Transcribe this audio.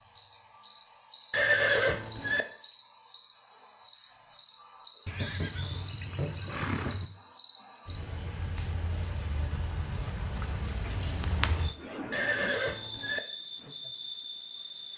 (no speech)